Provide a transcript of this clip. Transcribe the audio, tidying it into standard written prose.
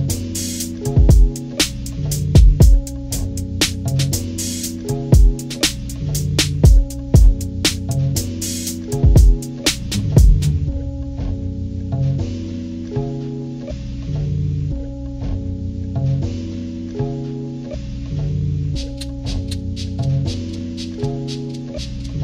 (no speech)